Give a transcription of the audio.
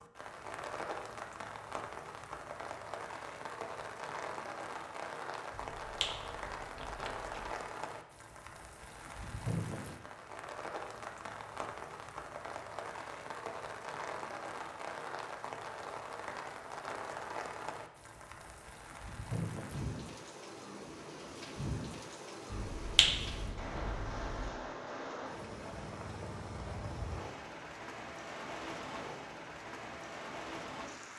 (no speech)